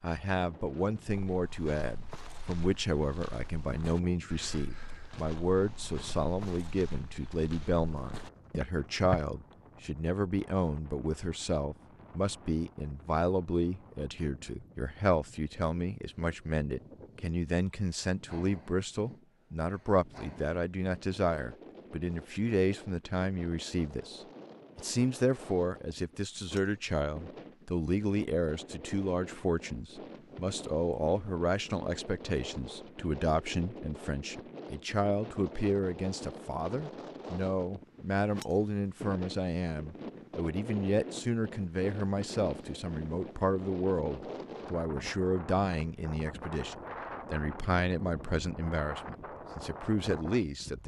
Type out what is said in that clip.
I have but one thing more to add, from which, however, I can by no means recede. My word so solemnly given to Lady Belmont, that her child should never be owned but with herself, must be inviolably adhered to. Your health, you tell me, is much mended. Can you then consent to leave Bristol? Not abruptly, that I do not desire, but in a few days from the time you receive this. It seems, therefore, as if this deserted child, though legally heiress to 2 large fortunes, must owe all her rational expectations to adoption and friendship. A child to appear against a father? No, madam, old and infirm as I am, I would even yet sooner convey her myself to some remote part of the world, though I were sure of dying in the expedition, than repine at my present embarrassment, since it proves at least that